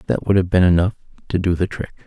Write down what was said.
That would have been enough to do the trick.